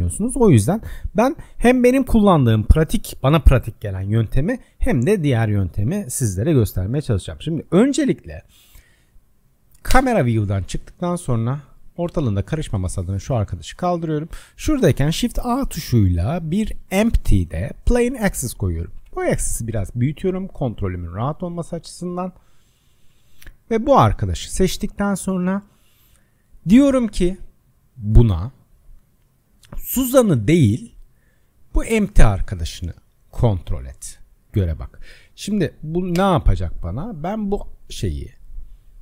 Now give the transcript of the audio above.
O yüzden ben hem benim kullandığım bana pratik gelen yöntemi hem de diğer yöntemi sizlere göstermeye çalışacağım. Şimdi öncelikle kamera view'dan çıktıktan sonra ortalığında karışmaması adına şu arkadaşı kaldırıyorum. Şuradayken Shift A tuşuyla bir empty'de plane axis koyuyorum. Bu axis'i biraz büyütüyorum kontrolümün rahat olması açısından. Ve bu arkadaşı seçtikten sonra diyorum ki buna Suzan'ı değil bu empty arkadaşını kontrol et. Göre bak. Şimdi bu ne yapacak bana? Ben bu şeyi